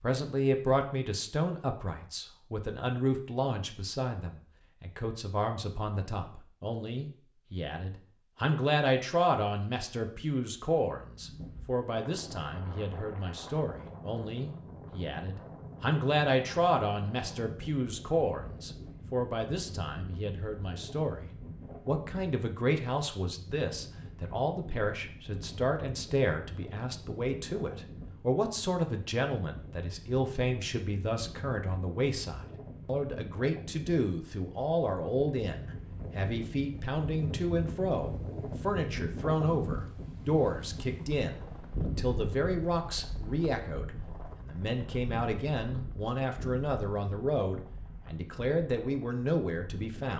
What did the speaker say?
Presently it brought me to stone uprights, with an unroofed launch beside them, and coats of arms upon the top. "Only," he added, "I'm glad I trod on Master Pugh's corns." For by this time he had heard my story. "Only," he added, "I'm glad I trod on Master Pugh's corns." For by this time he had heard my story. What kind of a great house was this, that all the parish should start and stare to be asked the way to it? Or what sort of a gentleman, that his ill fame should be thus current on the wayside? Followed a great to do through all our old inn, heavy feet pounding to and fro, furniture thrown over, doors kicked in, till the very rocks re-echoed, and the men came out again, one after another, on the road, and declared that we were nowhere to be found.